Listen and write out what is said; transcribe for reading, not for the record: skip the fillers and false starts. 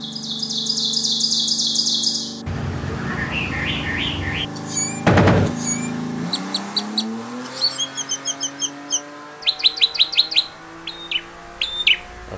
(no speech)